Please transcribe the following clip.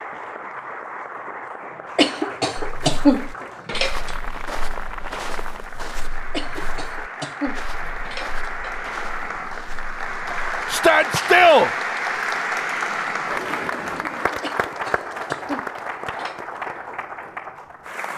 Stand still!